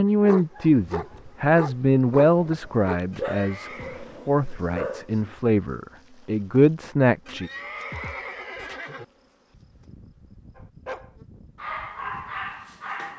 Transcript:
Genuine Tilsit has been well described as forthright in flavor, a good snack cheese.